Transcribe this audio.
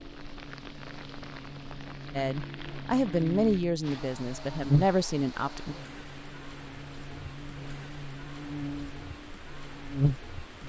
Ed, I have been many years in the business, but have never seen an optical.